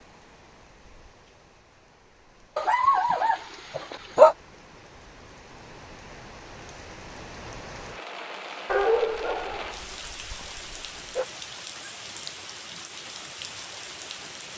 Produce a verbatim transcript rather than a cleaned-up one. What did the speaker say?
(no speech)